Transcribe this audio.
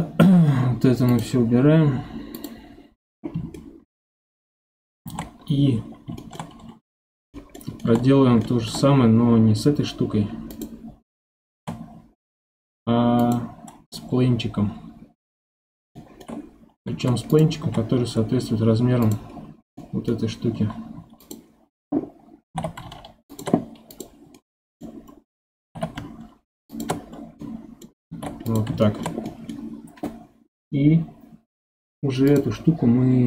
Вот это мы все убираем. И проделаем то же самое, но не с этой штукой, а с плейнчиком. Причем с плейнчиком, который соответствует размерам вот этой штуки. Вот так. И уже эту штуку мы